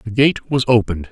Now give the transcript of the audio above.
The gate was opened.